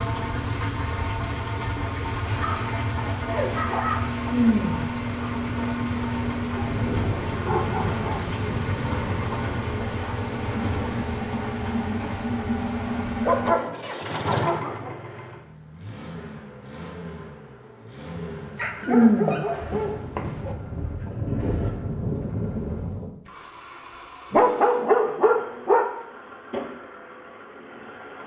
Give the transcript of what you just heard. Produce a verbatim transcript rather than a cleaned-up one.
(no speech)